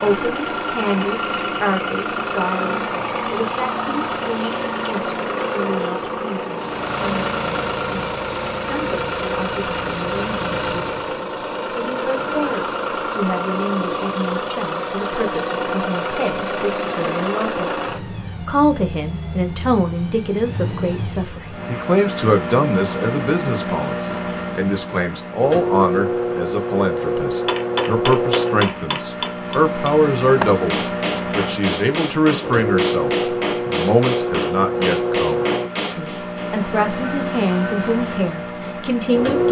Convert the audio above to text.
Open, candid, artists, galleries, reflections streaming at sunset, filling up paintings or masterpieces, candles or artificial rainbows beautifully. Even for florists who have renamed the evening sun for the purpose of keeping pale his skin Neopolis, call to him in a tone indicative of great suffering. He claims to have done this as a business policy and disclaims all honor as a philanthropist. Her purpose strengthens. Her powers are doubled, but she is able to restrain herself. The moment has not yet come. And thrusting his hands into his hair, continued